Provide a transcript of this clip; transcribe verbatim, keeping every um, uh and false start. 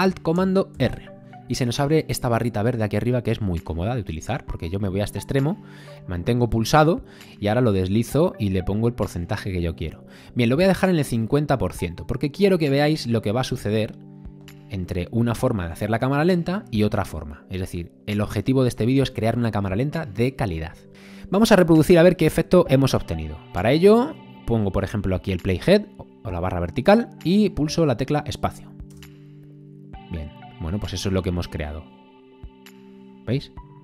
Alt comando R. Y se nos abre esta barrita verde aquí arriba que es muy cómoda de utilizar, porque yo me voy a este extremo, mantengo pulsado y ahora lo deslizo y le pongo el porcentaje que yo quiero. Bien, lo voy a dejar en el cincuenta por ciento, porque quiero que veáis lo que va a suceder entre una forma de hacer la cámara lenta y otra forma. Es decir, el objetivo de este vídeo es crear una cámara lenta de calidad. Vamos a reproducir a ver qué efecto hemos obtenido. Para ello, pongo por ejemplo aquí el playhead o la barra vertical y pulso la tecla espacio. Bien, bueno, pues eso es lo que hemos creado. ¿Veis?